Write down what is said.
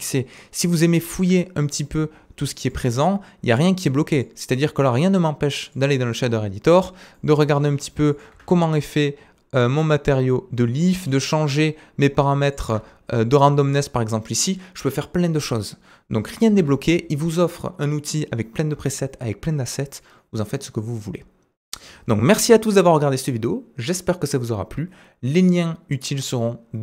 c'est si vous aimez fouiller un petit peu tout ce qui est présent, il n'y a rien qui est bloqué. C'est-à-dire que là, rien ne m'empêche d'aller dans le shader editor, de regarder un petit peu comment est fait mon matériau de leaf, de changer mes paramètres de randomness par exemple ici. Je peux faire plein de choses. Donc rien n'est bloqué. Il vous offre un outil avec plein de presets, avec plein d'assets. Vous en faites ce que vous voulez. Donc merci à tous d'avoir regardé cette vidéo. J'espère que ça vous aura plu. Les liens utiles seront